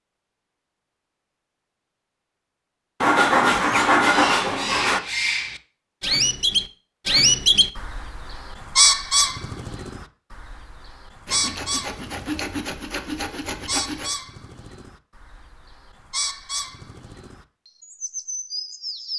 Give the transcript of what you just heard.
(no speech)